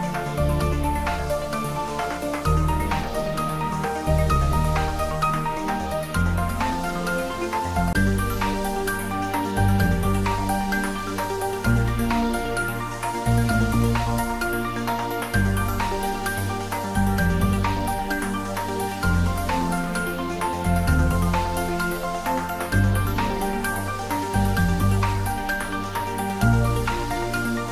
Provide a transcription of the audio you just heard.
(no speech)